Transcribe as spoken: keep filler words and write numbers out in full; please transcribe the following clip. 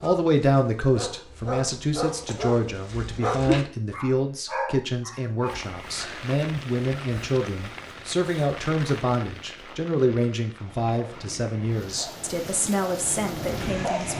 all the way down the coast from Massachusetts to Georgia were to be found in the fields, kitchens, and workshops, men, women, and children serving out terms of bondage, generally ranging from five to seven years. The smell of scent that came from his